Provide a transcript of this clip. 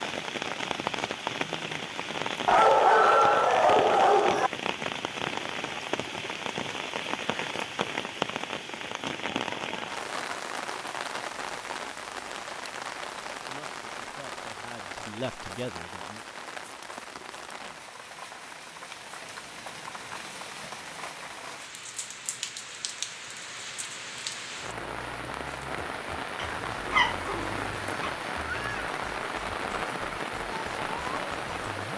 Left together.